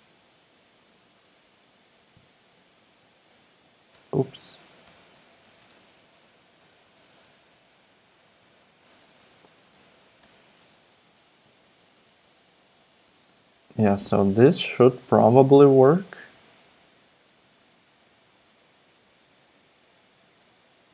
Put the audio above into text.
Oops. Yeah, so this should probably work.